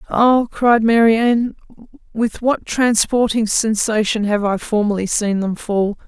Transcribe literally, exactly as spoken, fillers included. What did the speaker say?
"Oh," cried Marianne, "with what transporting sensation have I formerly seen them fall!